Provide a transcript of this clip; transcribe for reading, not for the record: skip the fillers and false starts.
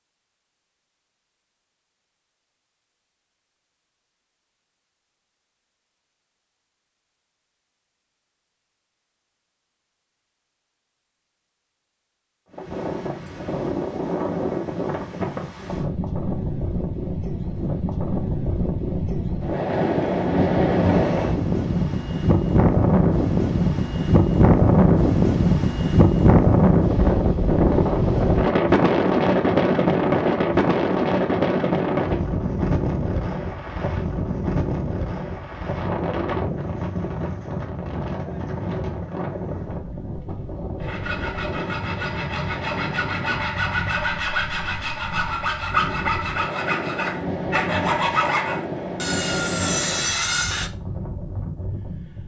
(no speech)